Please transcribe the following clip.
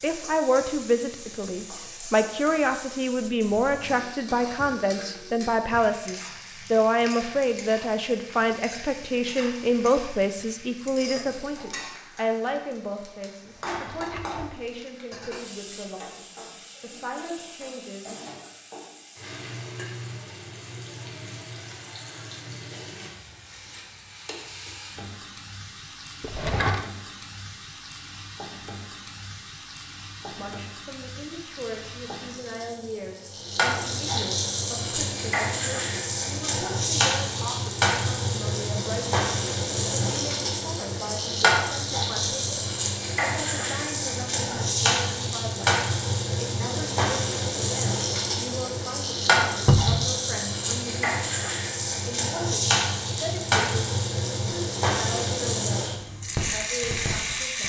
If I were to visit Italy, my curiosity would be more attracted by convents than by palaces, though I am afraid that I should find expectation in both places equally disappointed, and life in both places the tortured impatience and fitted with the long. The silent changes much from the immaturity of juvenile years and the ignorance of Christian education. They were perfectly well taught with the parsimony of right reasoning, but they may be formed by the excessive partaker, so that his mind possesses a stereotypied life. If ever you visit again, you will find the countenance of your friend unmoved, important, dedicated, to the truth of Alexander Wall. That is Pastor John.